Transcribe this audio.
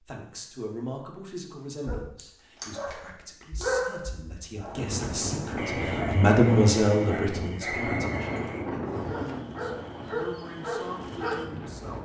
Thanks to a remarkable physical resemblance, he was practically certain that he had guessed the secret of Mademoiselle Le Breton's parentage.